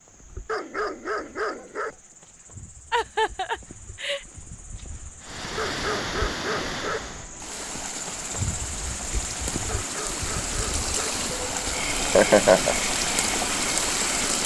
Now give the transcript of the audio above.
(no speech)